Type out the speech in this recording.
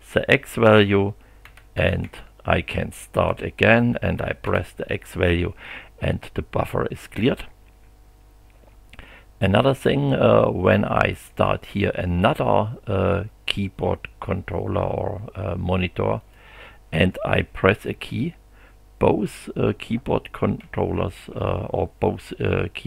the X value, and I can start again, and I press the X value and the buffer is cleared. Another thing, when I start here another keyboard controller or monitor and I press a key, both keyboard controllers or both